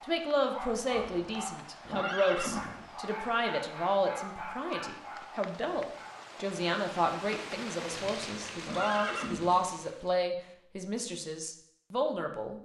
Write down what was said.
To make love prosaically decent, how gross. To deprive it of all its impropriety, how dull. Josiana thought great things of his horses, his dogs, his losses at play, his mistresses, vulnerable,